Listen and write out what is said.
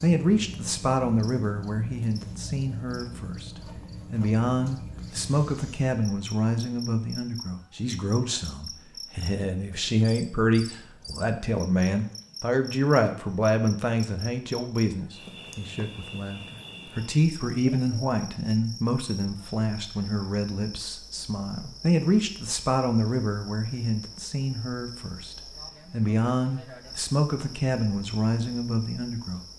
They had reached the spot on the river where he had seen her first, and beyond, the smoke of the cabin was rising above the undergrowth. She's growed some, and if she ain't pretty, well, I'd tell her, man. Served you right for blabbing things that ain't your business. He shook with laughter. Her teeth were even and white, and most of them flashed when her red lips smiled. They had reached the spot on the river where he had seen her first, and beyond, the smoke of the cabin was rising above the undergrowth.